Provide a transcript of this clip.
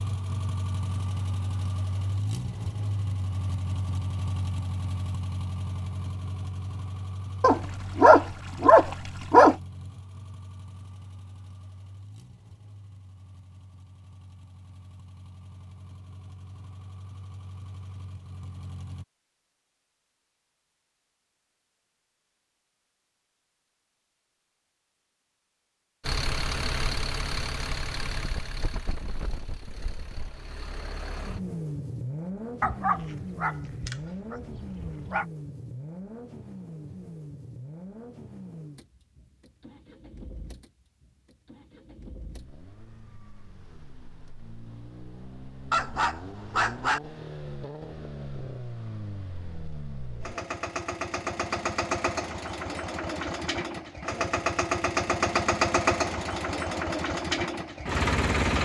(no speech)